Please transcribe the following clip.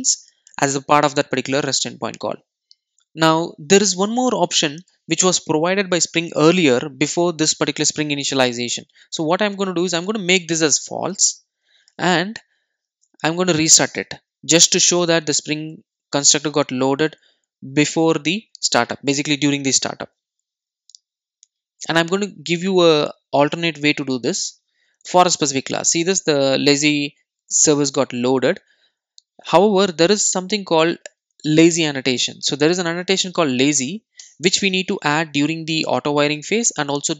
as a part of that particular REST endpoint call. Now, there is one more option which was provided by Spring earlier before this particular Spring initialization. So what I'm going to do is I'm going to make this as false and I'm going to restart it just to show that the Spring constructor got loaded before the startup, basically during the startup. And I'm going to give you a alternate way to do this for a specific class. See this, the lazy service got loaded. However, there is something called lazy annotation. So there is an annotation called lazy which we need to add during the auto wiring phase and also